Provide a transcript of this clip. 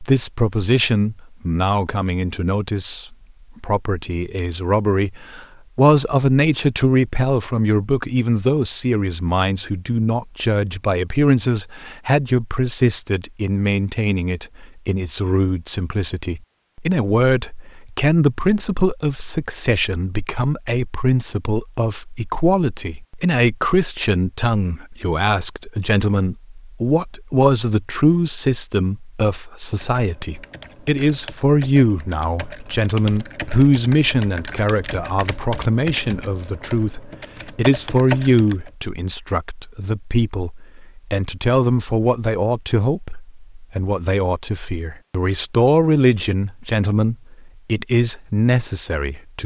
This proposition, now coming into notice, property is robbery, was of a nature to repel from your book even those serious minds who do not judge by appearances, had you persisted in maintaining it in its rude simplicity. In a word, can the principle of succession become a principle of equality? In a Christian tongue, you asked, gentlemen, what was the true system of society? It is for you now, gentlemen, whose mission and character are the proclamation of the truth. It is for you to instruct the people and to tell them for what they ought to hope and what they ought to fear. To restore religion, gentlemen, it is necessary to